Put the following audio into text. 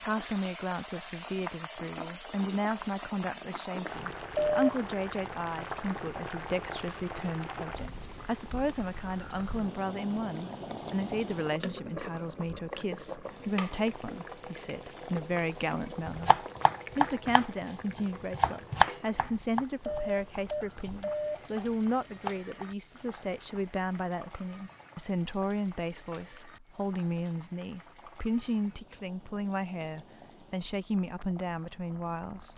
cast on me a glance of severe disapproval, and denounced my conduct as shameful. Uncle JJ's eyes twinkled as he dexterously turned the subject. "I suppose I'm a kind of uncle and brother in one, and I see the relationship entitles me to a kiss. I'm going to take one," he said, in a very gallant manner. "Mr. Camperdown," continued Greystock, "has consented to prepare a case for opinion, though he will not agree that the Eustace estate shall be bound by that opinion." A stentorian bass voice, holding me on his knee, pinching, tickling, pulling my hair, and shaking me up and down between whiles.